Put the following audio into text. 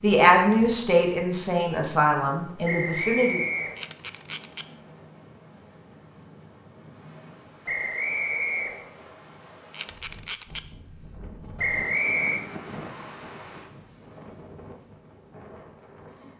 The Agnew State Insane Asylum, in the vicinity.